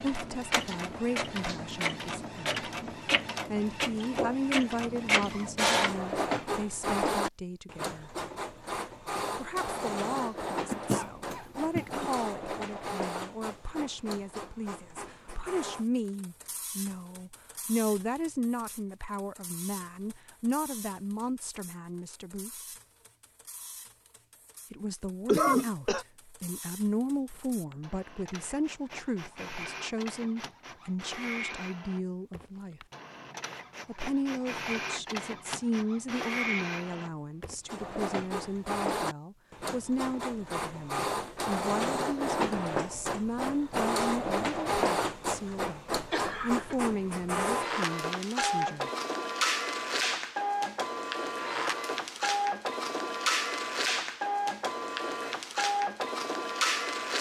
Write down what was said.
and to testify great compassion of his path. And he, having invited Robinson to dinner, they spent that day together. Perhaps the law calls it so. Let it call it what it will, or punish me as it pleases. Punish me? No, that is not in the power of man, not of that monster man, Mr. Booth. It was the working out, in abnormal form, but with essential truth of his chosen and cherished ideal of life. A penny loaf which, as it seems, the ordinary allowance to the prisoners in Bridewell, was now delivered him, and while he was eating this, a man brought him a little packet sealed up, informing him that it came by a messenger.